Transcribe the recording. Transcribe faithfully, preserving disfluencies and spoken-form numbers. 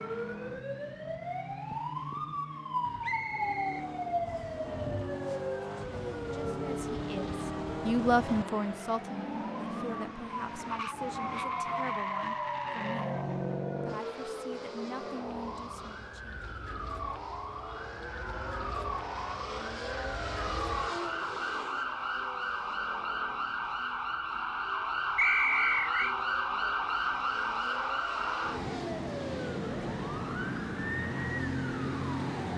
Just as he is. You love him for insulting me. I feel that perhaps my decision is a terrible one for me, but I foresee that nothing will induce me to change.